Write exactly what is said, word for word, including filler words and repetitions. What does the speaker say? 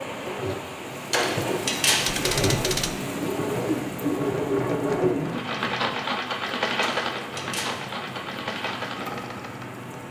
(no speech)